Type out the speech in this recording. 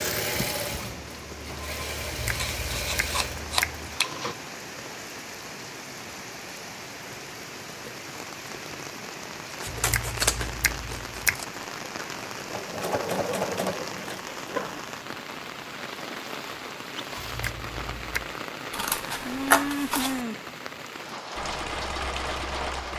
(no speech)